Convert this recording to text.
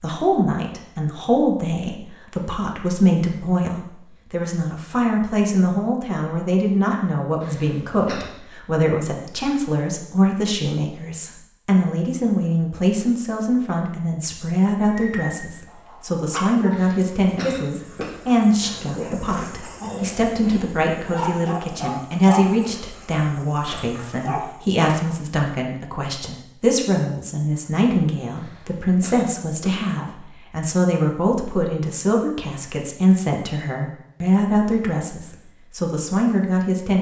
The whole night and the whole day the pot was made to boil. There was not a fireplace in the whole town where they did not know what was being cooked, whether it was at the Chancellor's or at the shoemaker's. And the ladies-in-waiting placed themselves in front and then spread out their dresses. So the swineherd got his 10 kisses and shut the pot. He stepped into the bright, cozy little kitchen, and as he reached down the wash basin, he asked Mrs. Duncan a question. This rose and this nightingale the princess was to have, and so they were both put into silver caskets and sent to her. Spread out their dresses. So the swineherd got his 10